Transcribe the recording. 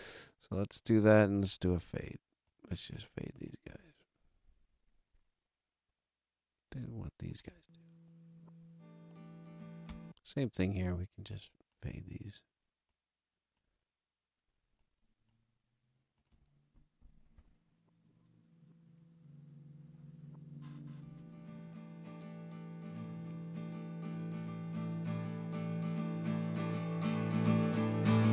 So let's do that, and let's do a fade. Let's just fade these guys. Then what these guys do. Same thing here. We can just fade these.